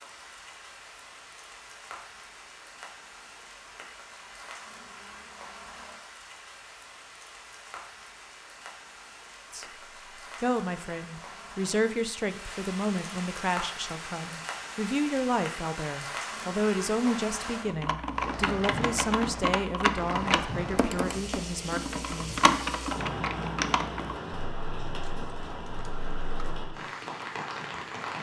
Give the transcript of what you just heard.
Go, my friend. Reserve your strength for the moment when the crash shall come. Review your life, Albert. Although it is only just beginning, did a lovely summer's day ever dawn with greater purity than his marked commencement?